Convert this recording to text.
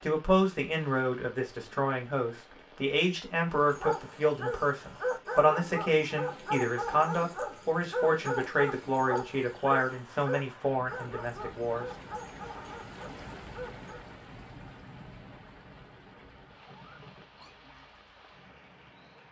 To oppose the inroad of this destroying host, the aged emperor took the field in person; but on this occasion either his conduct or his fortune betrayed the glory which he had acquired in so many foreign and domestic wars.